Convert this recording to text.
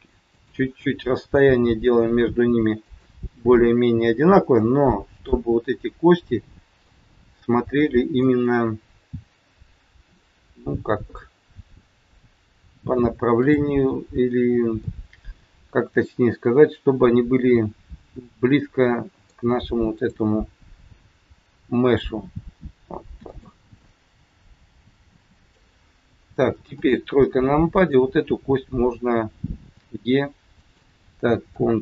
чуть-чуть расстояние делаем между ними более-менее одинаковое, но чтобы вот эти кости смотрели именно, ну, как по направлению, или как точнее сказать, чтобы они были близко к нашему вот этому мешу. Вот так. Так, теперь тройка на лампаде, вот эту кость можно где? Так,